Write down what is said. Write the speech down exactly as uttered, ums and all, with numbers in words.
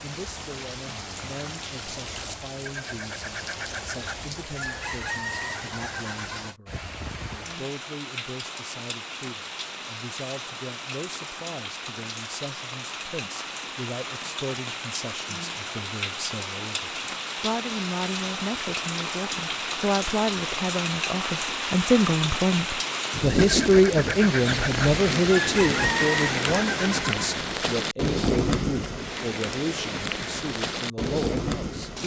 In this way, ano, men of such aspiring geniuses, such independent citizens, could not long deliberate. They boldly embraced the side of freedom, and resolved to grant no supplies to their necessitous prince without extorting concessions in favor of civil liberty. Lauding and lauding old Nettleton was working, so I applauded the cabo in his office and single employment. The history of England had never hitherto afforded one instance where any great coup or revolution had proceeded from the lower house.